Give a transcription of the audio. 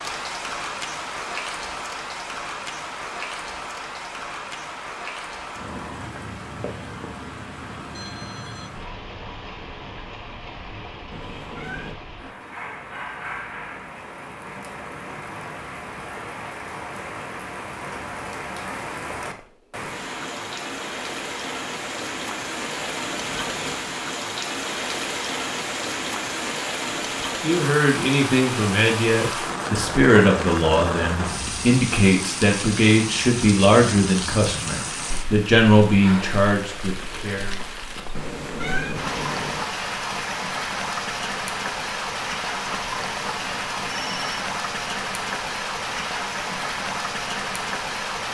You heard anything from Ed yet? The spirit of the law, then, indicates that brigades should be larger than customary, the general being charged with care.